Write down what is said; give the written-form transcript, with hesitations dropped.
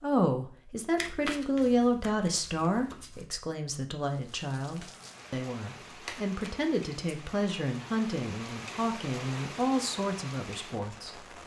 "Oh, is that pretty little yellow dot a star?" exclaims the delighted child. They were, and pretended to take pleasure in hunting and hawking and all sorts of other sports.